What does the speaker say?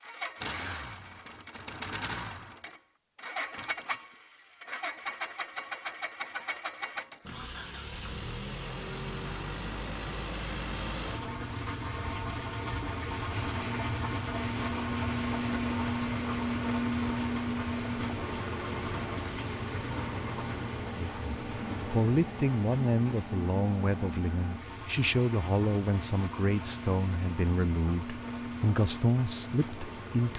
For lifting one end of the long web of linen, she showed a hollow when some great stone had been removed, and Gaston slipped into